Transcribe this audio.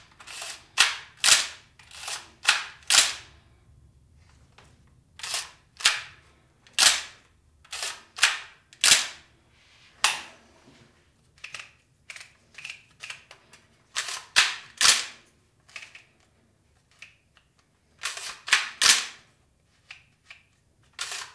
(no speech)